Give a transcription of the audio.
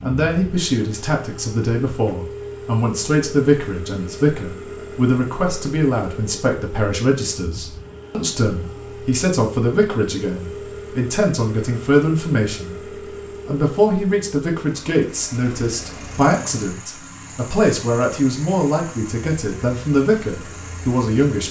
and there he pursued his tactics of the day before, and went straight to the vicarage and its vicar, with a request to be allowed to inspect the parish registers. At lunchtime, he set off for the vicarage again, intent on getting further information, and before he reached the vicarage gates noticed, by accident, a place whereat he was more likely to get it than from the vicar, who was a youngish